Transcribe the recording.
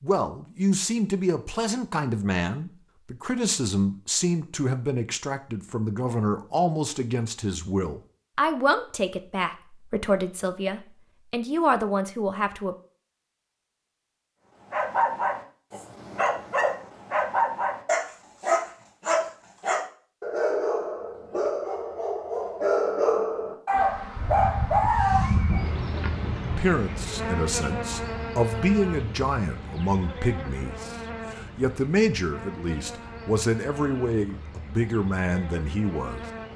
"Well, you seem to be a pleasant kind of man." The criticism seemed to have been extracted from the governor almost against his will. "I won't take it back," retorted Sylvia, "and you are the ones who will have to appearance, in a sense, of being a giant among pygmies. Yet the Major, at least, was in every way a bigger man than he was.